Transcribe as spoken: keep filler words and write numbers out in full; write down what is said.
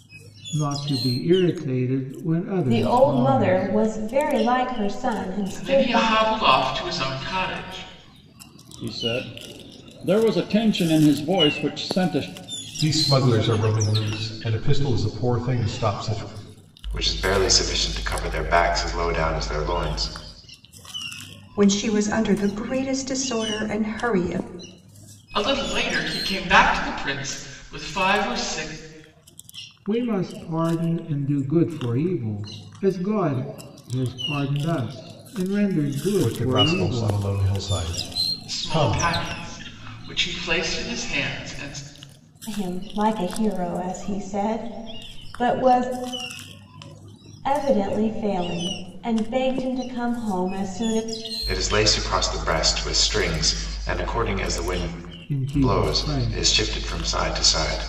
not to be irritated when others The old smiled. Mother was very like her son and stood Then he hobbled off to his own cottage. He said. There was a tension in his voice which sent a... These smugglers are roaming loose, and a pistol is a poor thing to stop such... Which is barely sufficient to cover their backs as low down as their loins. When she was under the greatest disorder and hurry of... A little later he came back to the prince with five or six... We must pardon and do good for evil, as God has pardoned us, and rendered good with the Gospels on a lone hillside. Small packets, which he placed in his hands and... him like a hero, as he said, but was evidently failing, and begged him to come home as soon as... It is laced across the breast with strings, and according as the wind blows, is shifted from side to side.